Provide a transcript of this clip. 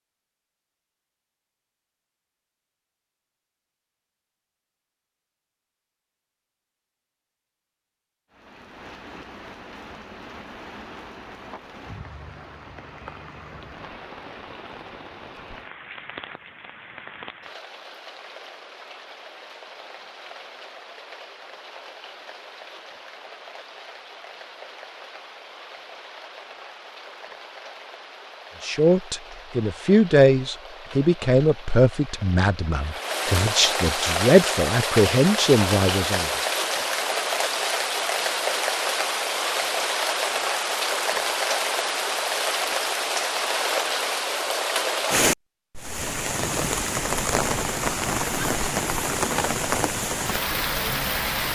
Short, in a few days, he became a perfect madman. Judge the dreadful apprehensions I was under.